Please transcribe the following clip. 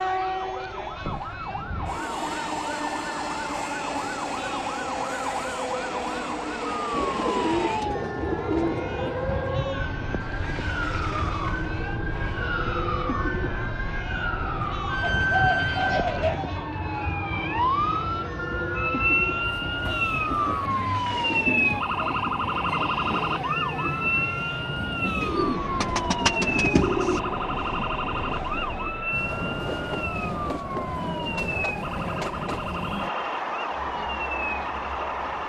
(no speech)